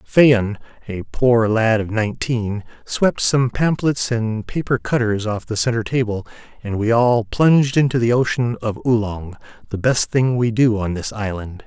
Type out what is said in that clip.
Phaon, a poor lad of 19, swept some pamphlets and paper cutters off the center table, and we all plunged into the ocean of oolong, the best thing we do on this island.